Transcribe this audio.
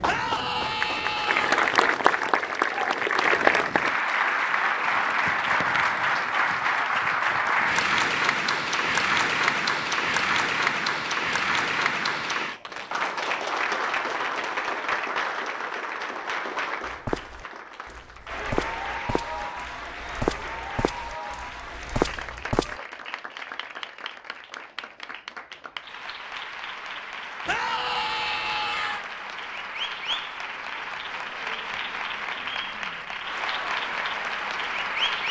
(no speech)